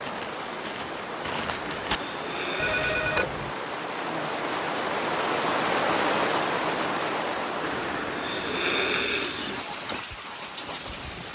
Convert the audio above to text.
(no speech)